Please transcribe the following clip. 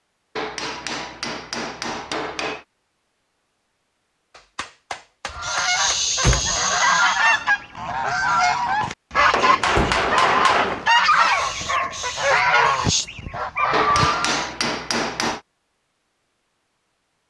(no speech)